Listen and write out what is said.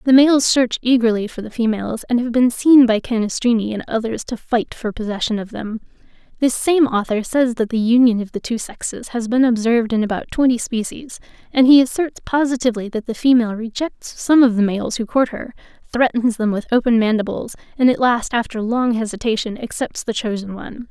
The males search eagerly for the females and have been seen by Canestrini and others to fight for possession of them. This same author says that the union of the two sexes has been observed in about 20 species, and he asserts positively that the female rejects some of the males who court her, threatens them with open mandibles, and at last, after long hesitation, accepts the chosen one.